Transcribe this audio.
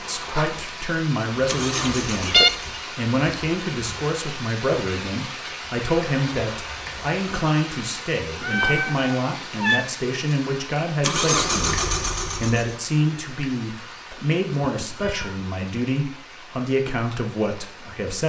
quite turned my resolutions again, and when I came to discourse with my brother again, I told him that I inclined to stay and take my lot in that station in which God had placed me, and that it seemed to be made more especially my duty on the account of what I have said.